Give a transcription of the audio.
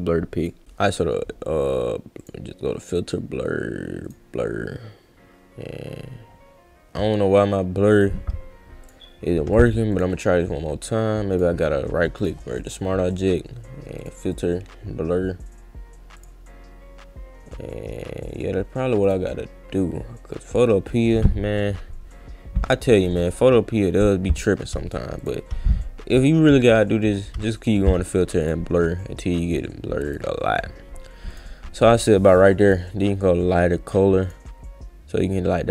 Blur to peak. Alright, so just go to filter, blur. And I don't know why my blur isn't working, but I'm gonna try this one more time. Maybe I gotta right click for the smart object and filter, blur. And yeah, that's probably what I gotta do. Cause Photopea, man, I tell you, man, Photopea does be tripping sometimes. But if you really gotta do this, just keep going to filter and blur until you get it blurred a lot. So I said about right there. Then you can go to lighter color, so you can like